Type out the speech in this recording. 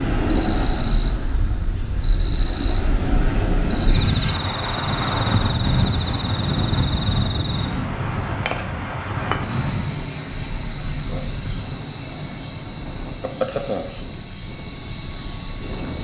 Cepat.